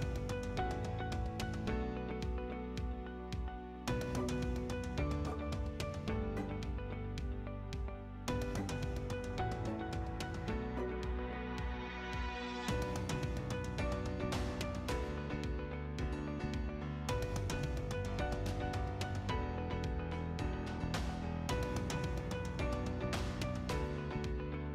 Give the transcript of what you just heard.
(no speech)